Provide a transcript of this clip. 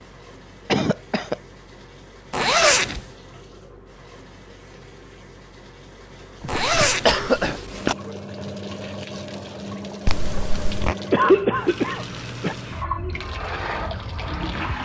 (no speech)